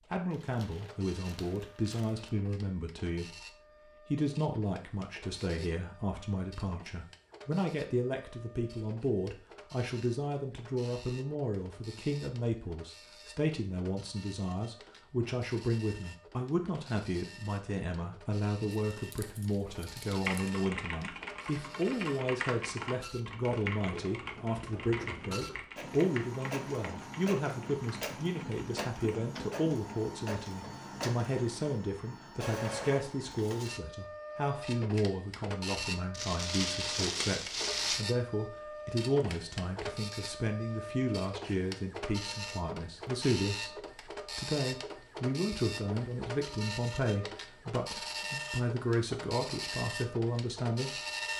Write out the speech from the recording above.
Admiral Campbell, who is on board, desires to be remembered to you. He does not like much to stay here after my departure. When I get the elect of the people on board, I shall desire them to draw up a memorial for the King of Naples, stating their wants and desires, which I shall bring with me. I would not have you, my dear Emma, allow the work of brick and mortar to go on in the winter month. If all the wise heads had left them to God Almighty after the bridge was broke, all would have ended well. You will have the goodness to communicate this happy event to all the ports in Italy, for my head is so indifferent that I can scarcely scrawl this letter. How few more of the common lot of mankind these have thought set, and therefore it is almost time to think of spending the few last years in peace and quietness. Vesuvius. Today we were to have dined on its victim Pompeii, but by the grace of God, which passeth all understanding,